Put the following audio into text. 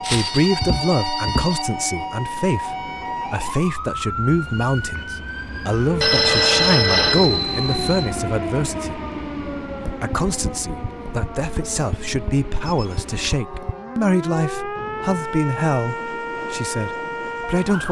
They breathed of love and constancy and faith, a faith that should move mountains, a love that should shine like gold in the furnace of adversity, a constancy that death itself should be powerless to shake. Married life has been hell, she said, but I don't